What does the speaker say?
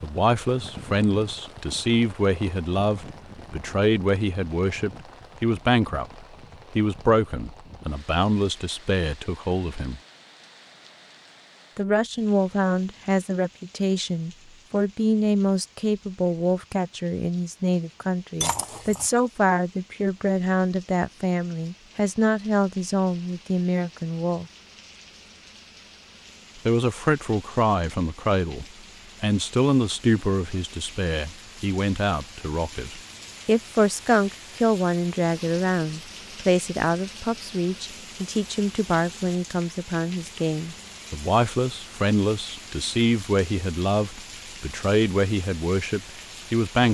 Wifeless, friendless, deceived where he had loved, betrayed where he had worshipped, he was bankrupt. He was broken, and a boundless despair took hold of him. The Russian wolfhound has a reputation for being a most capable wolf catcher in his native country, but so far the purebred hound of that family has not held his own with the American wolf. There was a fretful cry from the cradle, and still in the stupor of his despair, he went out to rock it. If for skunk, kill one and drag it around. Place it out of pup's reach and teach him to bark when he comes upon his game. The wifeless, friendless, deceived where he had loved, betrayed where he had worshipped, he was bankrupt.